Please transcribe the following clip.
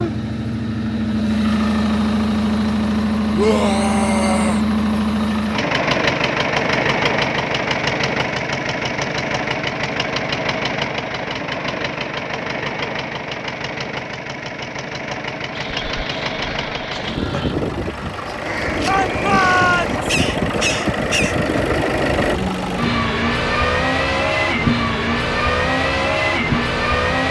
(no speech)